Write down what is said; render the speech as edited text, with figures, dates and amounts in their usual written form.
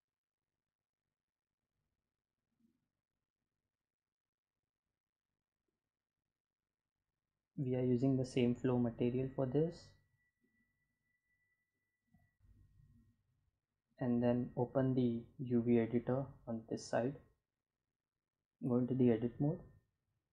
We are using the same flow material for this, and then open the UV editor on this side. Go into the edit mode